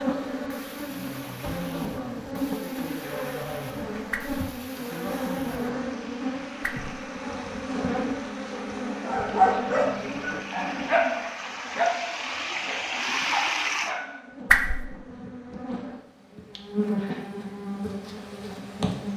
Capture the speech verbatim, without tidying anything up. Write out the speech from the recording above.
(no speech)